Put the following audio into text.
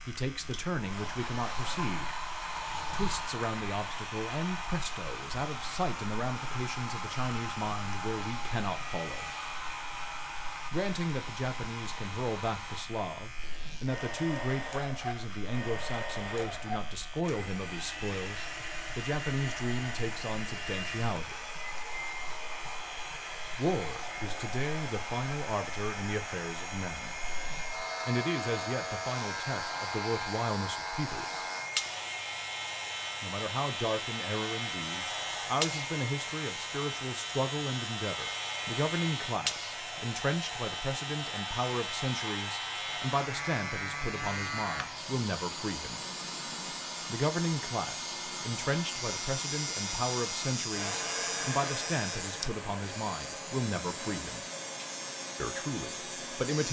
He takes the turning which we cannot perceive, twists around the obstacle, and presto, is out of sight in the ramifications of the Chinese mind where we cannot follow. Granting that the Japanese can hurl back the Slav, and that the two great branches of the Anglo-Saxon race do not despoil him of his spoils, the Japanese dream takes on substantiality. War is today the final arbiter in the affairs of men, and it is as yet the final test of the worthwhileness of peoples. No matter how dark an error indeed, ours has been a history of spiritual struggle and endeavor. The governing class, entrenched by the precedent and power of centuries, and by the stamp that is put upon his mind, will never free him. The governing class, entrenched by the precedent and power of centuries, and by the stamp that is put upon his mind, will never free him. Truly, but imitate